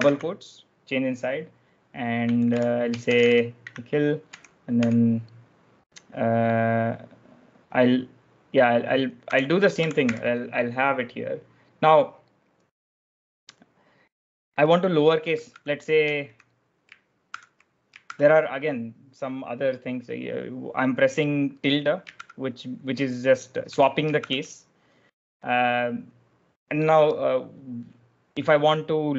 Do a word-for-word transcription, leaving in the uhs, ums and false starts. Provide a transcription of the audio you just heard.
double quotes, chain inside, and uh, I'll say Nikhil, and then uh, I'll yeah I'll, I'll I'll do the same thing. I'll I'll have it here. Now I want to lowercase. Let's say there are again some other things. I'm pressing tilde, which which is just swapping the case. Uh, and now uh, if I want to